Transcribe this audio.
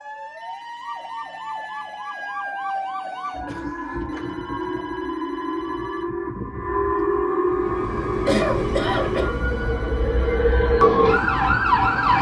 (no speech)